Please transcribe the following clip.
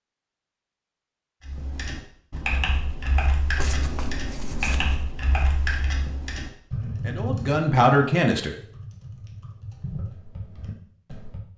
An old gunpowder canister.